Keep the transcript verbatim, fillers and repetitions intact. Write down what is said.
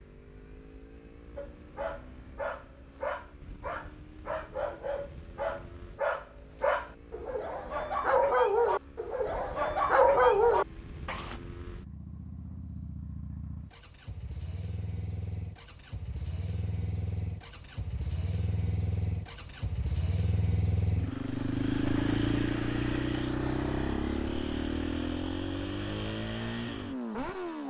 (no speech)